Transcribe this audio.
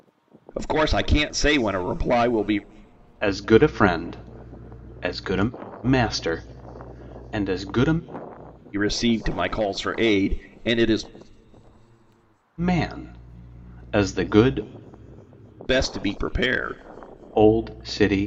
Of course, I can't say when a reply will be as good a friend, as good a master, and as good a you receive to my calls for aid, and it is man, as the good best to be prepared. Old City